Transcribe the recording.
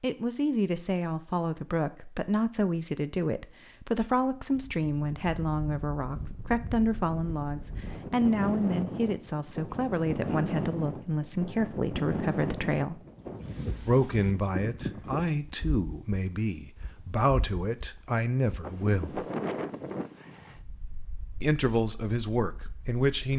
It was easy to say I'll follow the brook, but not so easy to do it, for the frolicsome stream went headlong over rocks, crept under fallen logs, and now and then hid itself so cleverly that one had to look and listen carefully to recover the trail. Broken by it, I too may be. Bow to it, I never will. Intervals of his work, in which he